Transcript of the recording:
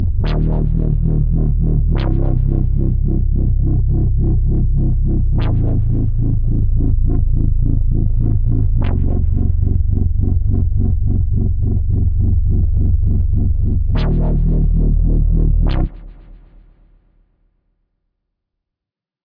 (no speech)